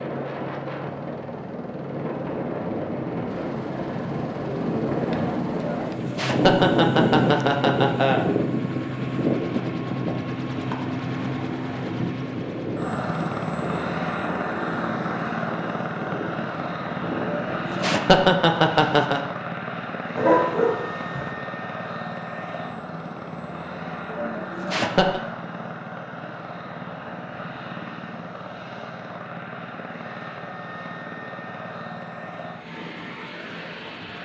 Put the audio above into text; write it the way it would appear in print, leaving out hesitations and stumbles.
(no speech)